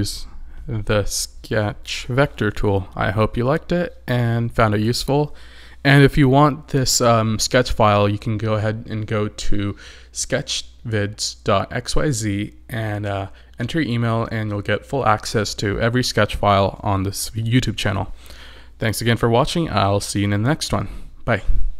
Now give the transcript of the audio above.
the sketch vector tool. I hope you liked it and found it useful. And if you want this sketch file, you can go ahead and go to sketchvids.xyz and enter your email, and you'll get full access to every sketch file on this YouTube channel. Thanks again for watching. I'll see you in the next one. Bye.